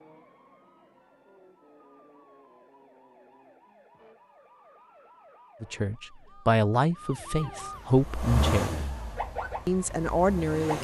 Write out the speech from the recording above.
The church by a life of faith, hope, and charity. An ordinarily